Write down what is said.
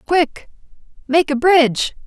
Quick! Make a bridge!